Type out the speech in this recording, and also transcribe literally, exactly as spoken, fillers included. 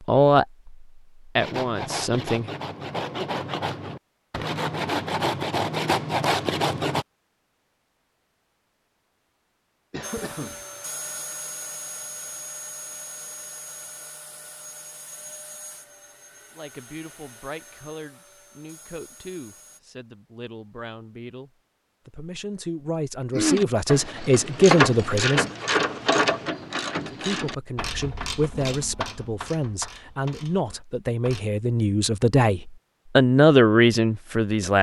all at once. Something. Like a beautiful, bright-colored new coat, too, said the little brown beetle. The permission to write and receive letters is given to the prisoners to keep up a connection with their respectable friends, and not that they may hear the news of the day. Another reason for these